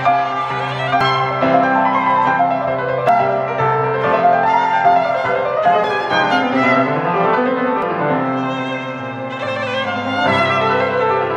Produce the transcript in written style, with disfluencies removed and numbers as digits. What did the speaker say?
(no speech)